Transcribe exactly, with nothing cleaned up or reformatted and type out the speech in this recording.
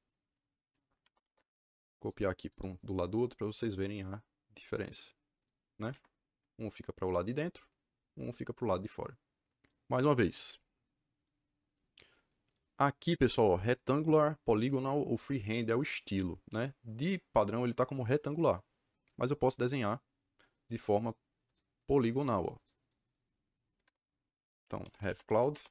Copiar aqui para um do lado do outro para vocês verem a diferença, né? Um fica para o lado de dentro, um fica para o lado de fora. Mais uma vez. Aqui, pessoal, ó, retangular, polygonal ou freehand é o estilo, né? De padrão ele está como retangular, mas eu posso desenhar de forma poligonal, ó. Então, have cloud,